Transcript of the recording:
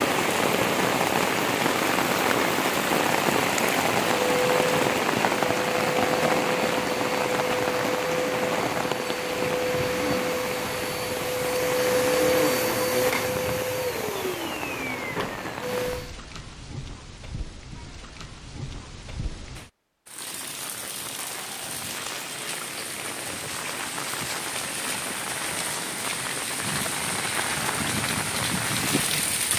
(no speech)